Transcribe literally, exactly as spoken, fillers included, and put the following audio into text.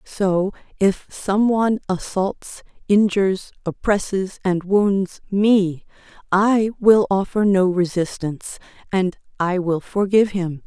So, if someone assaults, injures, oppresses, and wounds me, I will offer no resistance, and I will forgive him.